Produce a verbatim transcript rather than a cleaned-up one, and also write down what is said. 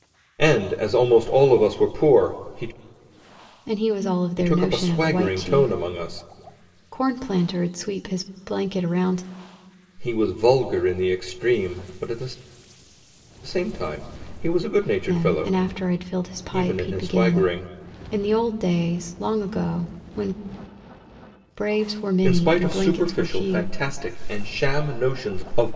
And, as almost all of us were poor, he, and he was all of their took up a swaggering tone among us. Cornplanter would sweep his blanket around. He was vulgar in the extreme, but at the same time, he was a good-natured and, fellow. And after I'd filled his pipe, even in he'd his begin. Swaggering. In the old days, long ago, when braves were many, in spite of superficial, fantastic, and sham notions of